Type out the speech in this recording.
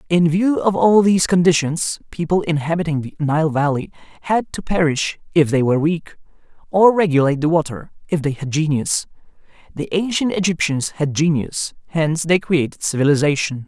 In view of all these conditions, people inhabiting the Nile Valley had to perish if they were weak, or regulate the water if they had genius. The ancient Egyptians had genius, hence they created civilization.